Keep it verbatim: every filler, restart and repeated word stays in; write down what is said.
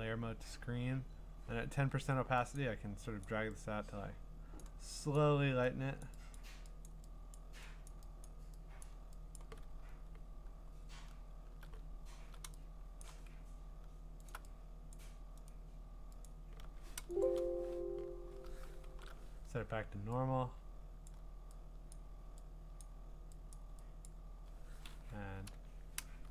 layer mode to screen, and at ten percent opacity I can sort of drag this out till I slowly lighten it. Set it back to normal. And